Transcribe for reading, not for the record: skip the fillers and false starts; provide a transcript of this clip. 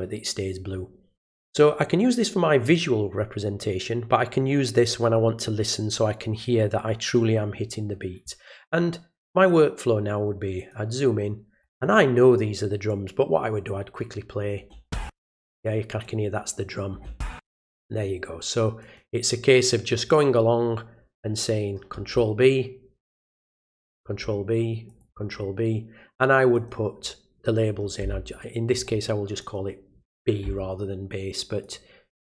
it stays blue. So I can use this for my visual representation, but I can use this when I want to listen so I can hear that I truly am hitting the beat. And my workflow now would be, I'd zoom in, and I know these are the drums, but what I would do, I'd quickly play. Yeah, you can hear that's the drum. And there you go. So it's a case of just going along and saying Control B, Control B, Control B, and I would put the labels in. In this case, I will just call it B rather than bass, but